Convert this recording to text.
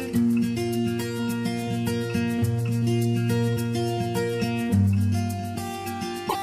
(no speech)